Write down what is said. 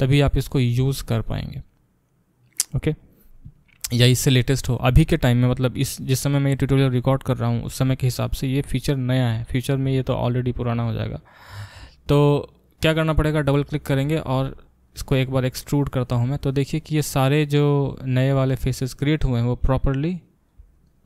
तभी आप इसको यूज़ कर पाएंगे। ओके, या इससे लेटेस्ट हो अभी के टाइम में, मतलब जिस समय मैं ये ट्यूटोरियल रिकॉर्ड कर रहा हूँ उस समय के हिसाब से ये फीचर नया है, फ्यूचर में ये तो ऑलरेडी पुराना हो जाएगा। तो क्या करना पड़ेगा, डबल क्लिक करेंगे और इसको एक बार एक्सट्रूड करता हूँ मैं, तो देखिए कि ये सारे जो नए वाले फेसेस क्रिएट हुए हैं वो प्रॉपरली